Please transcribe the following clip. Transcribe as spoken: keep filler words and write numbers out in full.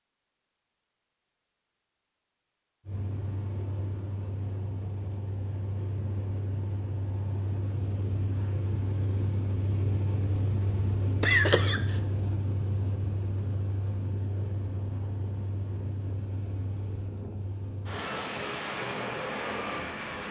(no speech)